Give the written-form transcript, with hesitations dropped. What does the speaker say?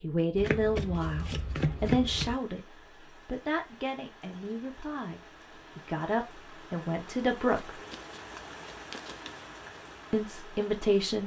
He waited a little while, and then shouted, but not getting any reply, he got up and went to the brook. Invitation